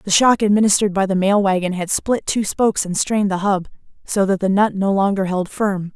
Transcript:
The shock administered by the mail wagon had split 2 spokes and strained the hub, so that the nut no longer held firm.